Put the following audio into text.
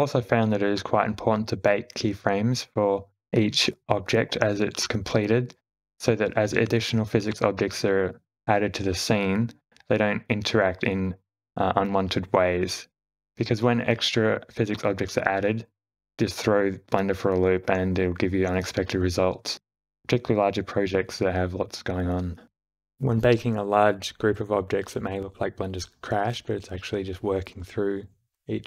Also found that it is quite important to bake keyframes for each object as it's completed, so that as additional physics objects are added to the scene, they don't interact in unwanted ways. Because when extra physics objects are added, just throw Blender for a loop and it'll give you unexpected results, particularly larger projects that have lots going on. When baking a large group of objects, it may look like Blender's crashed, but it's actually just working through each